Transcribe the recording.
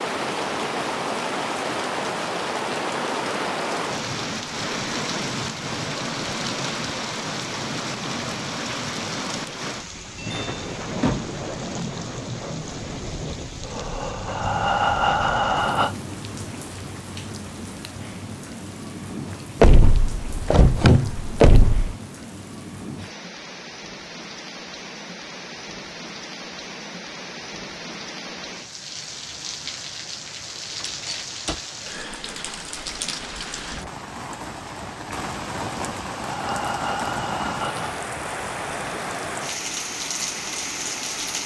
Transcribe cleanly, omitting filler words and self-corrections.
(no speech)